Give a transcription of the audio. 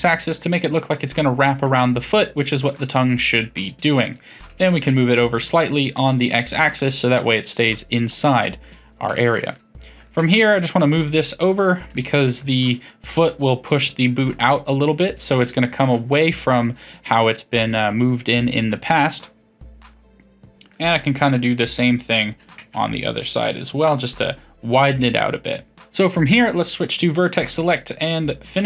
axis to make it look like it's going to wrap around the foot, which is what the tongue should be doing. Then we can move it over slightly on the x-axis so that way it stays inside our area. From here, I just want to move this over because the foot will push the boot out a little bit, so it's going to come away from how it's been moved in the past. And I can kind of do the same thing on the other side as well, just to widen it out a bit. So from here, let's switch to vertex select and finish.